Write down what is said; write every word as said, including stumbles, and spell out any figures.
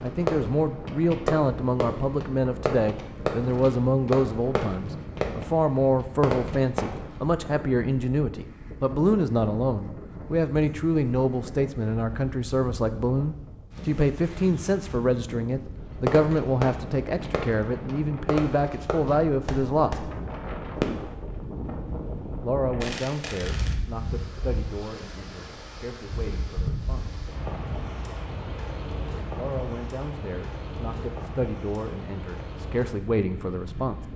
I think there is more real talent among our public men of today than there was among those of old times, a far more fertile fancy, a much happier ingenuity. But Balloon is not alone. We have many truly noble statesmen in our country's service like Balloon. If you pay fifteen cents for registering it, the government will have to take extra care of it and even pay you back its full value if it is lost. Laura went downstairs, knocked at the study door, and entered, scarcely waiting for the response. Laura went downstairs, knocked at the study door, and entered, scarcely waiting for the response.